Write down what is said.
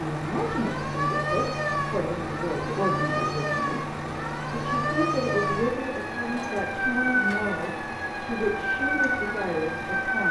which she was desirous of